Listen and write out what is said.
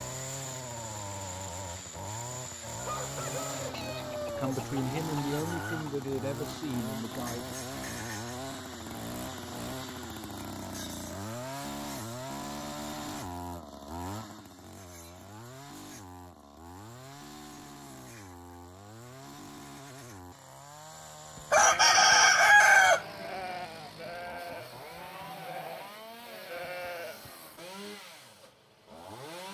Come between him and the only thing that he had ever seen in the guide.